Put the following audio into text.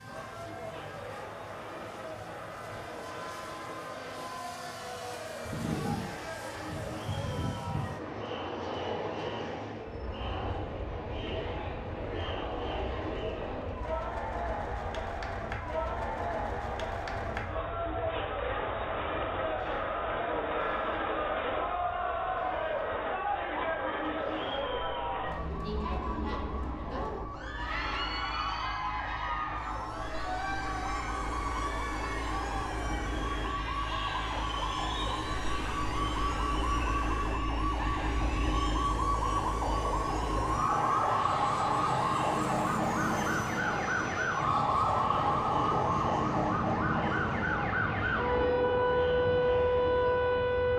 (no speech)